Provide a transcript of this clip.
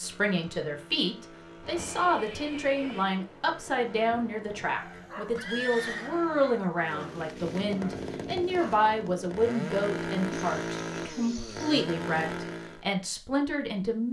Springing to their feet, they saw the tin train lying upside down near the track, with its wheels whirling around like the wind, and nearby was a wooden goat and cart, completely wrecked and splintered into